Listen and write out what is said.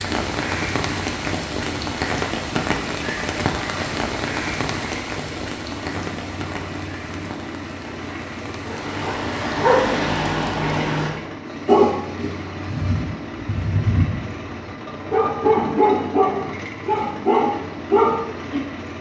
(no speech)